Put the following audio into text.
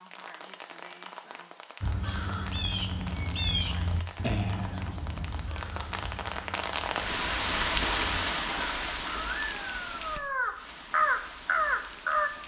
My heart needs to be, so And